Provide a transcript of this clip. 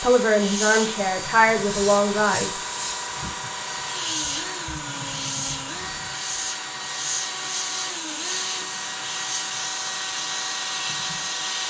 Oliver in his armchair, tired with a long ride.